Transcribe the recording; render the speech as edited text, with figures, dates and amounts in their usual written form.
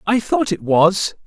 I thought it was.